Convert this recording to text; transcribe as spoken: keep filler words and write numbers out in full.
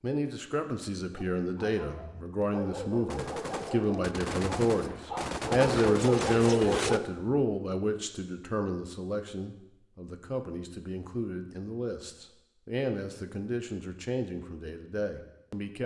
Many discrepancies appear in the data regarding this movement given by different authorities, as there is no generally accepted rule by which to determine the selection of the companies to be included in the lists, and as the conditions are changing from day to day.